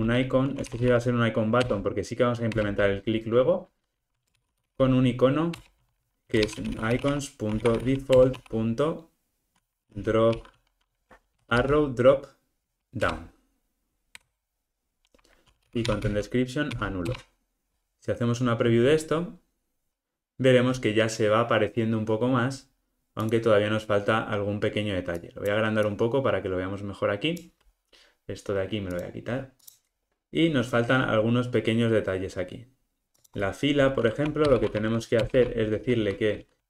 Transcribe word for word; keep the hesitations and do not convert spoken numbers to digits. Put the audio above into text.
un icon. Este sí va a ser un icon button porque sí que vamos a implementar el clic luego. Con un icono que es icons.default.drop arrow drop down. Y content description anulo. Si hacemos una preview de esto, veremos que ya se va apareciendo un poco más, aunque todavía nos falta algún pequeño detalle. Lo voy a agrandar un poco para que lo veamos mejor aquí. Esto de aquí me lo voy a quitar. Y nos faltan algunos pequeños detalles aquí. La fila, por ejemplo, lo que tenemos que hacer es decirle que